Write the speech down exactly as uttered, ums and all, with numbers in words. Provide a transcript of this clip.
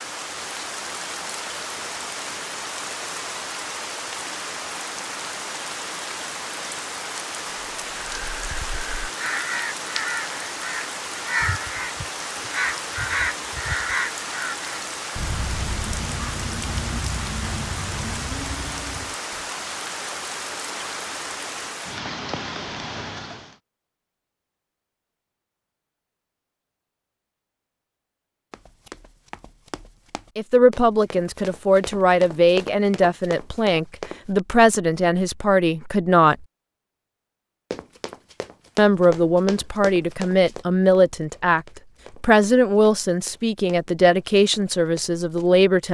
If the Republicans could afford to write a vague and indefinite plank, the president and his party could not. A member of the Woman's Party to commit a militant act. President Wilson, speaking at the dedication services of the Labor